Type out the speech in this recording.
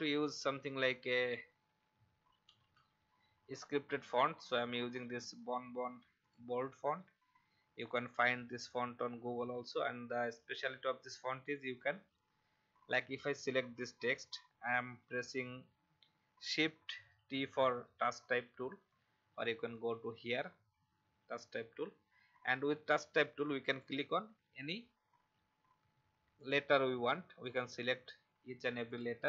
to use something like a scripted font, so I'm using this Bonbon bold font. You can find this font on Google also, and the specialty of this font is you can, like if I select this text, I am pressing Shift T for touch type tool, or you can go to here touch type tool, and with touch type tool we can click on any letter we want. We can select each and every letter